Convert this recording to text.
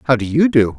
How do you do?